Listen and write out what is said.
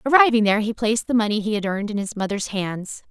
Arriving there, he placed the money he had earned in his mother's hands.